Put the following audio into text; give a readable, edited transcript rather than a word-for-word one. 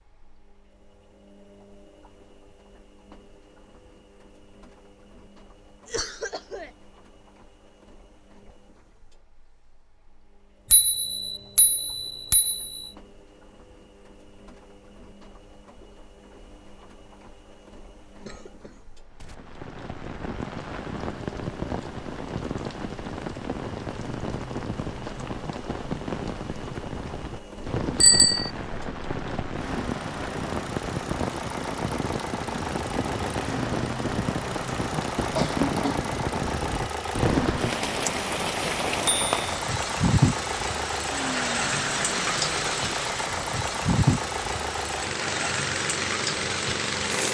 (no speech)